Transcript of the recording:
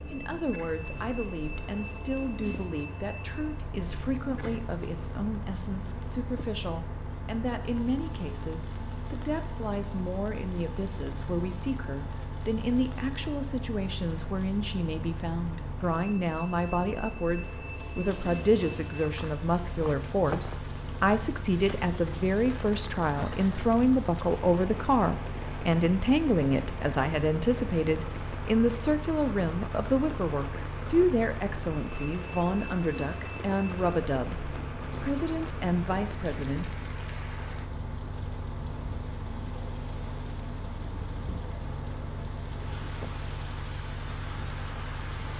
In other words, I believed and still do believe that truth is frequently of its own essence superficial, and that in many cases the depth lies more in the abysses where we seek her than in the actual situations wherein she may be found. Drawing now my body upwards with a prodigious exertion of muscular force, I succeeded at the very first trial in throwing the buckle over the car and entangling it, as I had anticipated, in the circular rim of the wickerwork. To their Excellencies Von Underduck and Rub-a-Dub, President and Vice President,